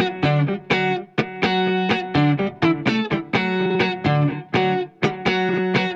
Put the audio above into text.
(no speech)